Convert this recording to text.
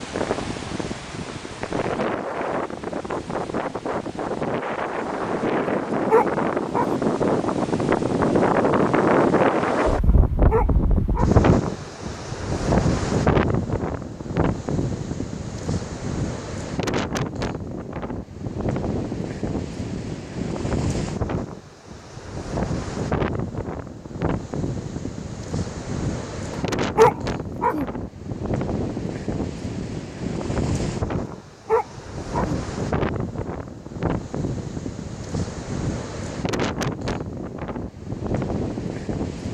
(no speech)